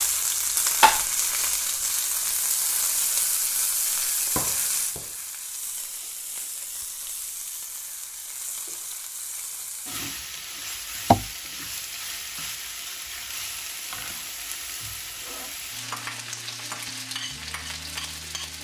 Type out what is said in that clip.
(no speech)